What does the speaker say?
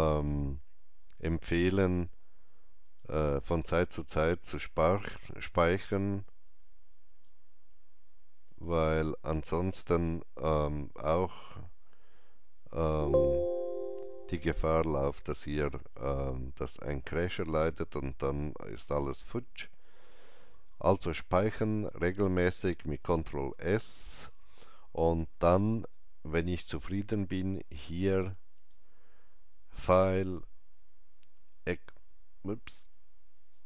empfehlen, von Zeit zu Zeit zu speichern, weil ansonsten auch die Gefahr läuft, dass dass ein Crash erleidet und dann ist alles futsch. Also speichern regelmäßig mit Ctrl S und dann, wenn ich zufrieden bin, hier File